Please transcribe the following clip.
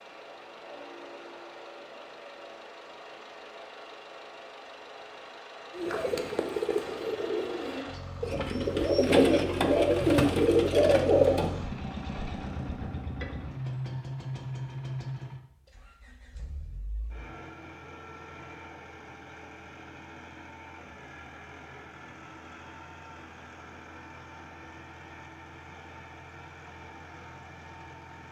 (no speech)